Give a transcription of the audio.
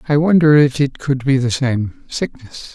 I wonder if it could be the same sickness.